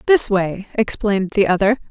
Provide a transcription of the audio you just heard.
"This way," explained the other.